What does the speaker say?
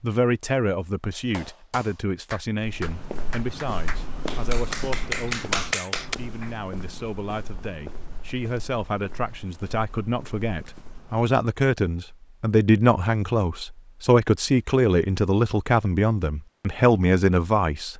The very terror of the pursuit added to its fascination, and besides, as I was forced to own to myself, even now in this sober light of day, she herself had attractions that I could not forget. I was at the curtains, and they did not hang close, so I could see clearly into the little cavern beyond them, and held me as in a vice.